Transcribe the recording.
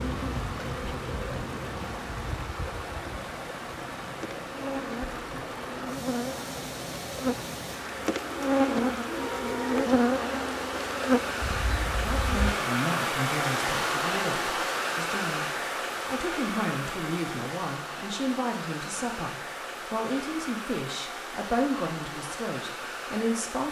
I took him home to amuse my wife, and she invited him to supper. While eating some fish, a bone got into his throat, and in spite